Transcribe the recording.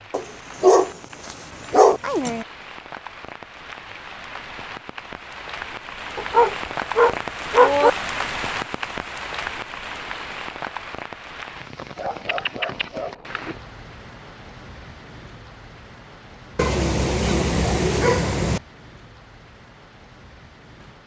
I know.